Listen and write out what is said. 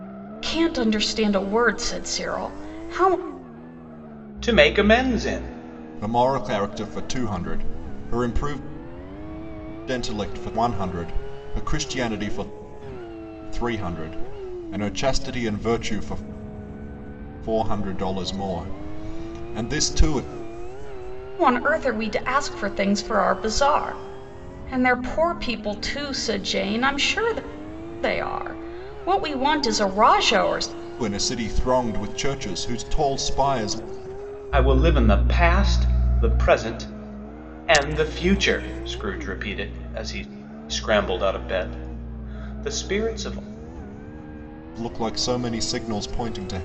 "Can't understand a word," said Cyril. "How—" "To make amends in." The moral character for 200. Her improved intellect for 100. Her Christianity for 300. And her chastity and virtue for $400 more. And this too. How on earth are we to ask for things for our bazaar? And they're poor people too, said Jane. I'm sure that they are. What we want is a Rajah or... In a city thronged with churches whose tall spires... I will live in the past, the present, and the future, Scrooge repeated as he scrambled out of bed. The spirits of... look like so many signals pointing to